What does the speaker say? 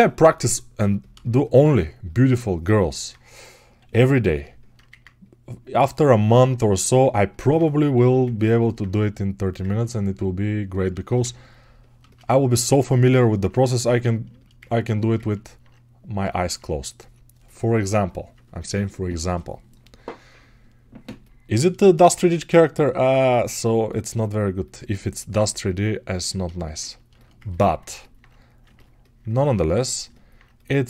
I practice and do only beautiful girls every day. After a month or so, I probably will be able to do it in 30 minutes, and it will be great because I will be so familiar with the process. I can do it with my eyes closed. For example, I'm saying for example. Is it the Dust 3D character? So it's not very good. If it's Dust 3D, it's not nice. But nonetheless, it